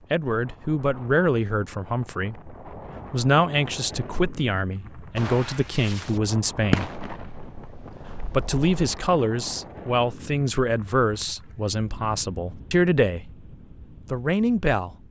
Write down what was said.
Edward, who but rarely heard from Humphrey, was now anxious to quit the army and go to the king who was in Spain. But to leave his colors while things were adverse was impossible. Here today, the reigning belle